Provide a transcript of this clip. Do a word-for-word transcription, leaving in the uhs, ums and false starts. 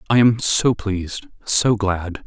I am so pleased, so glad.